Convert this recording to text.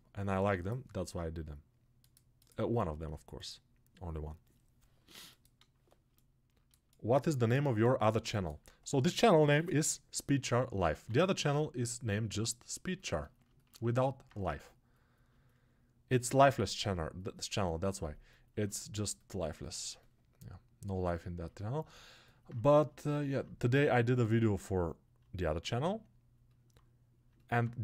and I like them. That's why I did them. One of them, of course. Only one. What is the name of your other channel? So this channel name is Speedchar Life. The other channel is named just Speedchar, without life. It's lifeless channel. This channel, that's why. It's just lifeless. Yeah, no life in that channel. But yeah, today I did a video for the other channel, and